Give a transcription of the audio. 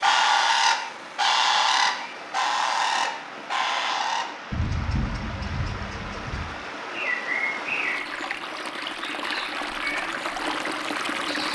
(no speech)